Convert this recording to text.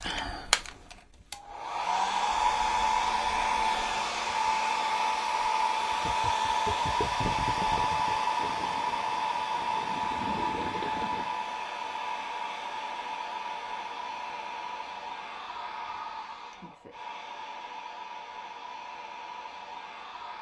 (no speech)